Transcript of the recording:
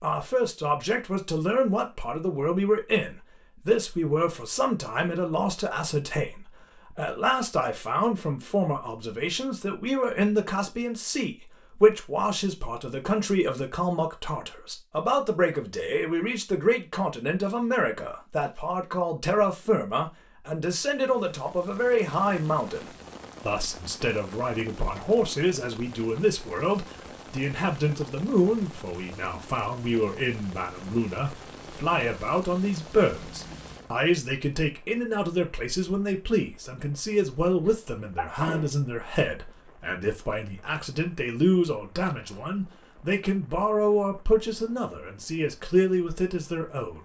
Our first object was to learn what part of the world we were in; this we were for some time at a loss to ascertain. At last I found, from former observations, that we were in the Caspian Sea, which washes part of the country of the Calmuck Tartars. About the break of day we reached the great continent of America, that part called Terra Firma, and descended on the top of a very high mountain. Thus, instead of riding upon horses, as we do in this world, the inhabitants of the moon, for we now found we were in Madam Luna, fly about on these birds. Eyes they can take in and out of their places when they please, and can see as well with them in their hand as in their head; and if by any accident they lose or damage one, they can borrow or purchase another, and see as clearly with it as their own.